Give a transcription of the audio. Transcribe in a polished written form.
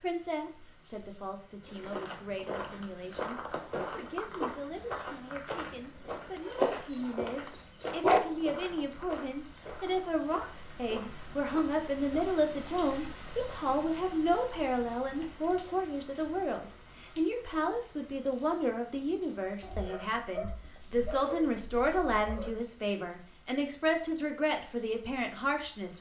"Princess," said the false Fatima, with great dissimulation, "forgive me the liberty I have taken, but my opinion is, if it can be of any importance, that if a roc's egg were hung up in the middle of the dome, this hall would have no parallel in the four quarters of the world, and your palace would be the wonder of the universe." That had happened, the sultan restored Aladdin to his favor, and expressed his regret for the apparent harshness